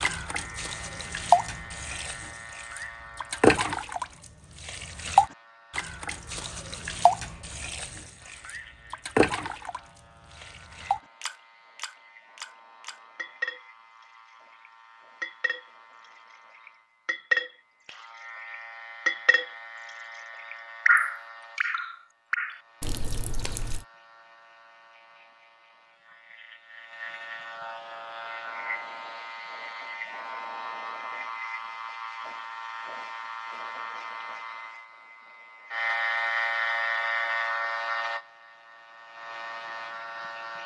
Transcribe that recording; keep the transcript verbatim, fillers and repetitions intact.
(no speech)